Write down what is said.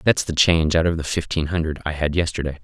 That's the change out of the 1,500 I had yesterday.